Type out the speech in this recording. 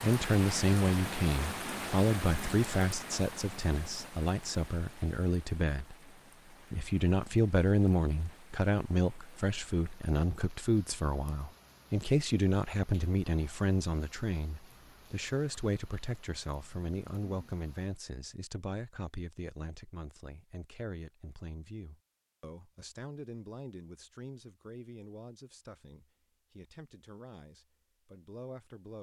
Then turn the same way you came, followed by 3 fast sets of tennis, a light supper, and early to bed. If you do not feel better in the morning, cut out milk, fresh fruit, and uncooked foods for a while. In case you do not happen to meet any friends on the train, the surest way to protect yourself from any unwelcome advances is to buy a copy of the Atlantic Monthly and carry it in plain view. So, astounded and blinded with streams of gravy and wads of stuffing, he attempted to rise, but blow after blow